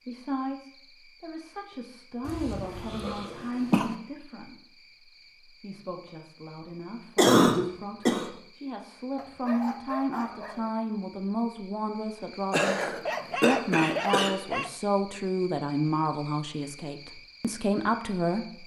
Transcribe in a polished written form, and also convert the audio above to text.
Besides, there is such a style about Tottenham's handling different. He spoke just loud enough for Mrs. Frog. She has slipped from me time after time with the most wondrous addresses. Yet my arrows were so true that I marvel how she escaped. Came up to her